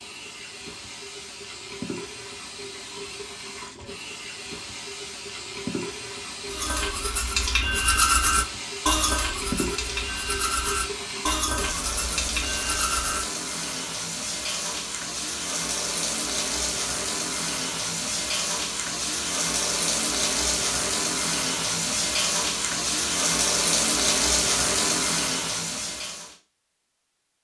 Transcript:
(no speech)